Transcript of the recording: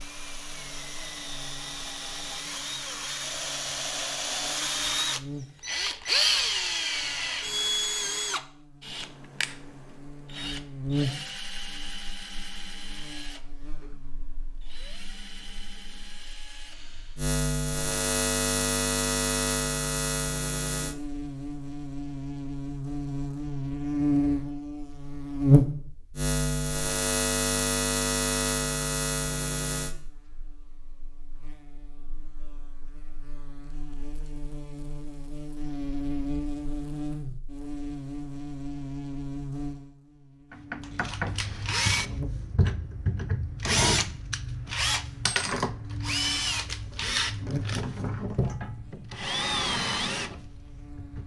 (no speech)